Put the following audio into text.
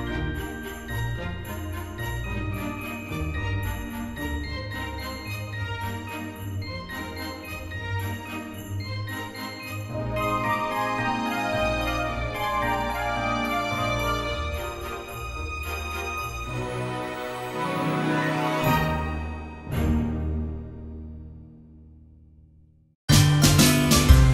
(no speech)